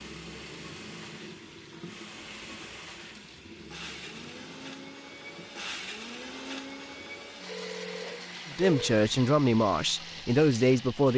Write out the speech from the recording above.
Dymchurch and Romney Marsh. In those days before the